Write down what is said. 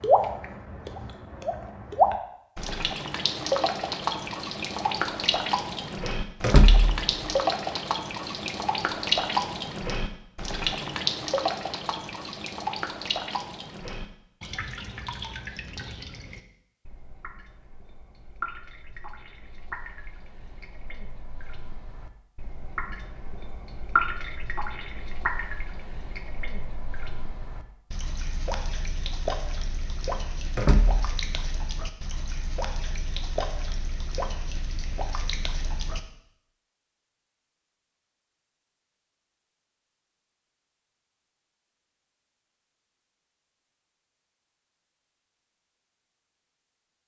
(no speech)